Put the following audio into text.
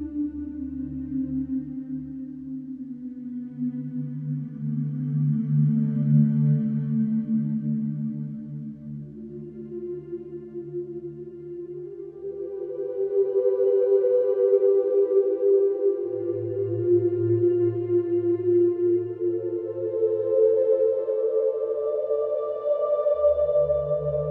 (no speech)